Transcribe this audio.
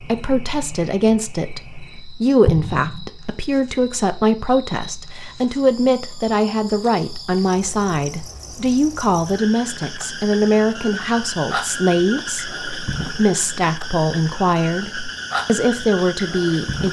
I protested against it. You, in fact, appeared to accept my protest and to admit that I had the right on my side. Do you call the domestics in an American household slaves? Miss Stackpole inquired, as if there were to be a